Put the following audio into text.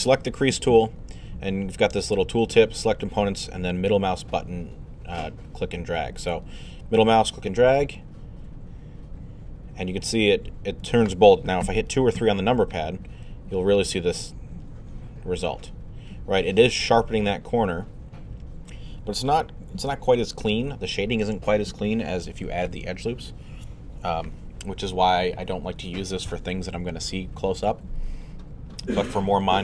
Select the crease tool, and you've got this little tooltip, select components, and then middle mouse button, click and drag. So middle mouse, click and drag, and you can see it turns bold. Now if I hit 2 or 3 on the number pad, you'll really see this result. Right, it is sharpening that corner, but it's not quite as clean. The shading isn't quite as clean as if you add the edge loops, which is why I don't like to use this for things that I'm going to see close up. But for more